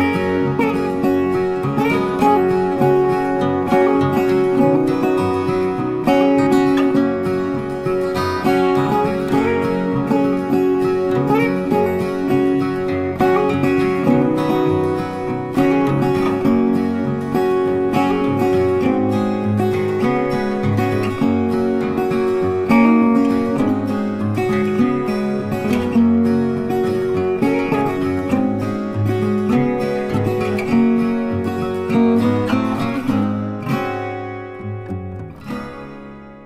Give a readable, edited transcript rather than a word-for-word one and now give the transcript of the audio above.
(no speech)